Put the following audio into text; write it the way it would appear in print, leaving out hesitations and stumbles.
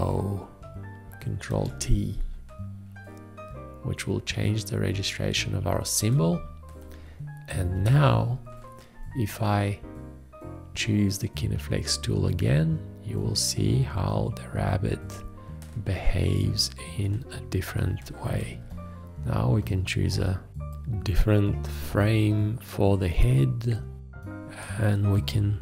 Oh, Control T, which will change the registration of our symbol. And now, if I choose the Kineflex tool again, you will see how the rabbit behaves in a different way. Now we can choose a different frame for the head, and we can